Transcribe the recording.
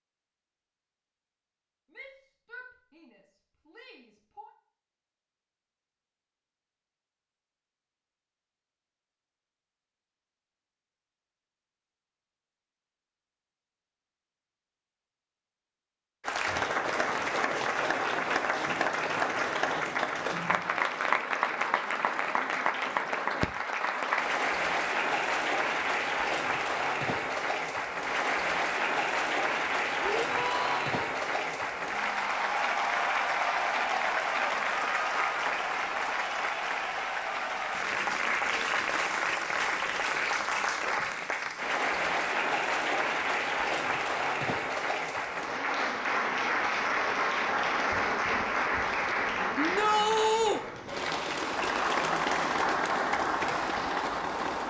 Mr. Penis, please point. No!